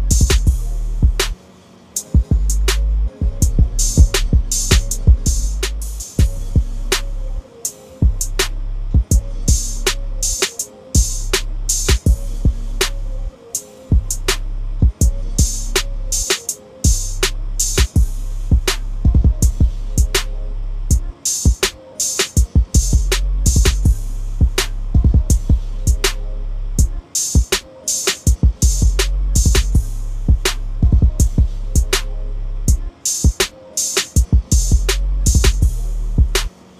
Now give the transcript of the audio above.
(no speech)